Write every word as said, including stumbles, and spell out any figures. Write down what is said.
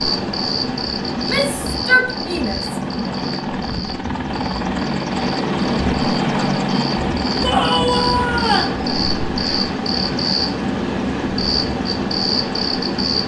Mister Penis!